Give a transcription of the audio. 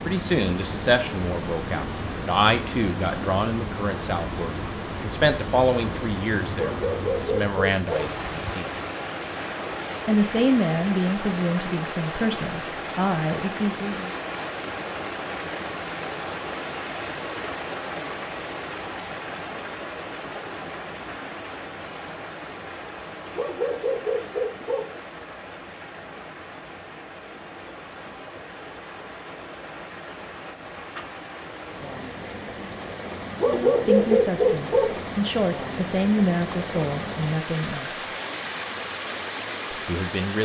Pretty soon, the Secession War broke out, and I too got drawn in the current southward, and spent the following 3 years there, as memorandized in the paper. And the same man being presumed to be the same person, I is easily thinking substance, in short, the same numerical soul, and nothing else. You have been